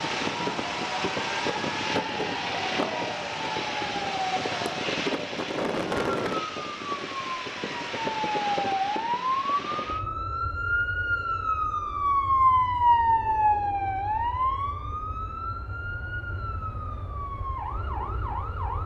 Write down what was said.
(no speech)